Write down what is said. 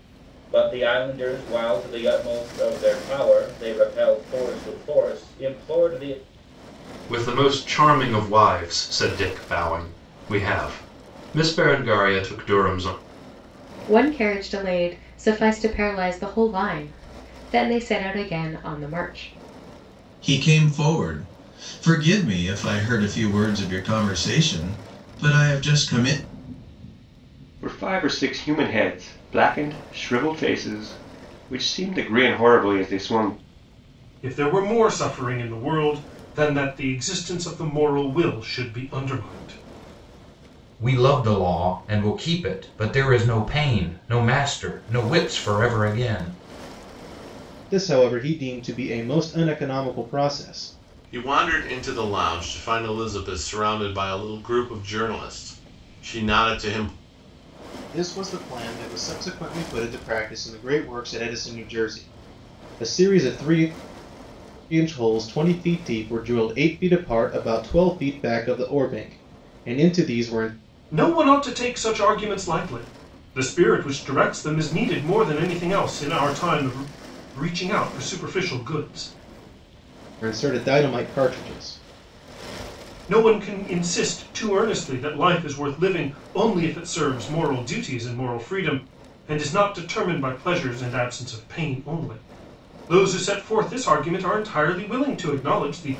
But the islanders, while to the utmost of their power they repelled force with force, implored the... With the most charming of wives, said Dick, bowing. We have. Miss Berengaria took Durham's arm. One carriage delayed sufficed to paralyze the whole line. Then they set out again on the march. He came forward. Forgive me if I heard a few words of your conversation, but I have just come in. Were 5 or 6 human heads, blackened, shriveled faces, which seemed to grin horribly as they swung. If there were more suffering in the world, than that the existence of the moral will should be undermined. We love the law, and will keep it, but there is no pain, no master, no whips forever again. This, however, he deemed to be a most uneconomical process. He wandered into the lounge to find Elizabeth surrounded by a little group of journalists. She nodded to him. This was the plan that was subsequently put into practice in the Great Works at Edison, New Jersey. A series of 3-inch holes 20 feet deep were drilled 8 feet apart about 12 feet back of the ore bank, and into these were... No one ought to take such arguments lightly. The spirit which directs them is needed more than anything else in our time of reaching out for superficial goods. Inserted dynamite cartridges. No one can insist too earnestly that life is worth living only if it serves moral duties and moral freedom, and is not determined by pleasures and absence of pain only. Those who set forth this argument are entirely willing to acknowledge the